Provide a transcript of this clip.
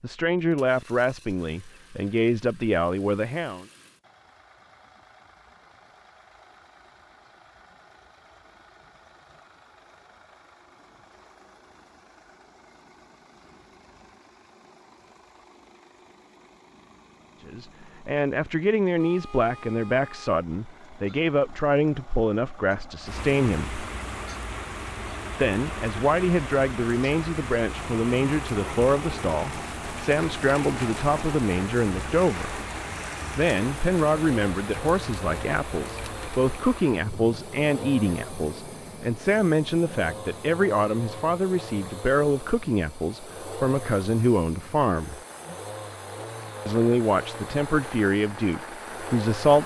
The stranger laughed raspingly and gazed up the alley where the hound and after getting their knees black and their backs sodden, they gave up trying to pull enough grass to sustain him. Then, as Whitey had dragged the remains of the branch from the manger to the floor of the stall, Sam scrambled to the top of the manger and looked over. Then, Penrod remembered that horses like apples, both cooking apples and eating apples, and Sam mentioned the fact that every autumn his father received a barrel of cooking apples from a cousin who owned a farm. Watched the tempered fury of Duke, whose assault